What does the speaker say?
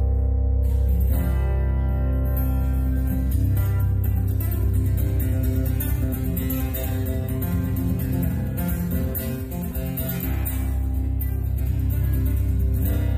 (no speech)